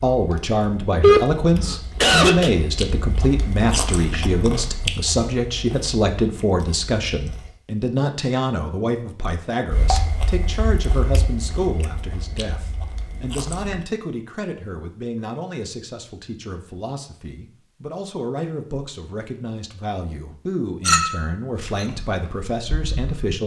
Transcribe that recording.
All were charmed by her eloquence and amazed at the complete mastery she evinced of the subject she had selected for discussion. And did not Theano, the wife of Pythagoras, take charge of her husband's school after his death? And does not antiquity credit her with being not only a successful teacher of philosophy, but also a writer of books of recognized value, who, in turn, were flanked by the professors and officials